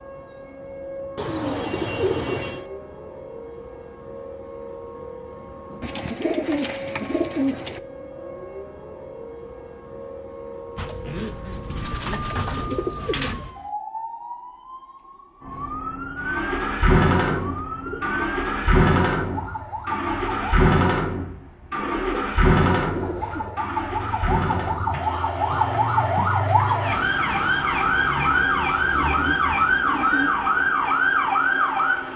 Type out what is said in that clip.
(no speech)